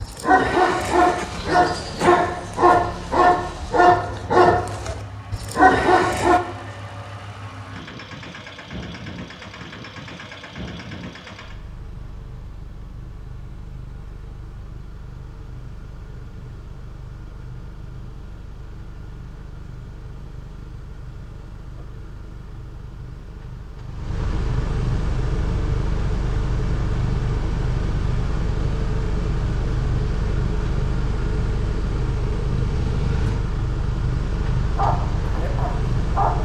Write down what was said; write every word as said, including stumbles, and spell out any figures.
(no speech)